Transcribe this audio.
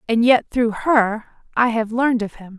and yet through her I have learned of him.